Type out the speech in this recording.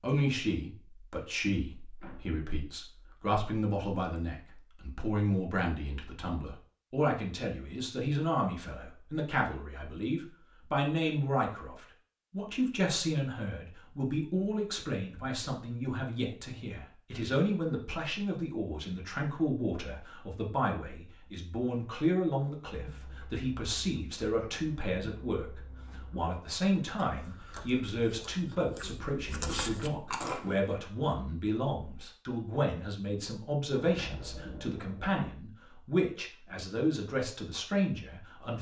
Only she, but she, he repeats, grasping the bottle by the neck and pouring more brandy into the tumbler. All I can tell you is that he's an army fellow, in the cavalry, I believe, by name Rycroft. What you've just seen and heard will be all explained by something you have yet to hear. It is only when the plashing of the oars in the tranquil water of the byway is borne clear along the cliff that he perceives there are 2 pairs at work, while at the same time he observes 2 boats approaching the little dock, where but one belongs, till Gwen has made some observations to the companion which, as those addressed to the stranger,